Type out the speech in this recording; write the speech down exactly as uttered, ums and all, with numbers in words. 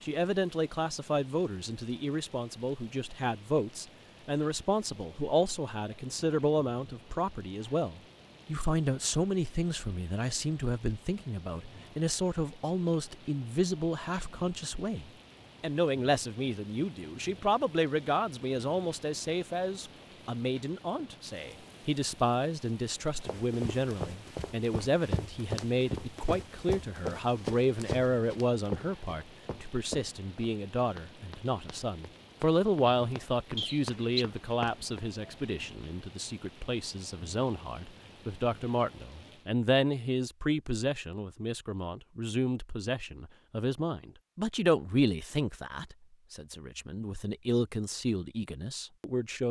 She evidently classified voters into the irresponsible who just had votes, and the responsible who also had a considerable amount of property as well. You find out so many things for me that I seem to have been thinking about in a sort of almost invisible, half-conscious way. And knowing less of me than you do, she probably regards me as almost as safe as a maiden aunt, say. He despised and distrusted women generally, and it was evident he had made it quite clear to her how grave an error it was on her part to persist in being a daughter and not a son. For a little while he thought confusedly of the collapse of his expedition into the secret places of his own heart with Doctor Martineau, and then his prepossession with Miss Grammont resumed possession of his mind. "But you don't really think that," said Sir Richmond, with an ill-concealed eagerness. The word showed